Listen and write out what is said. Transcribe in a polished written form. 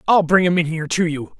I'll bring him in here to you.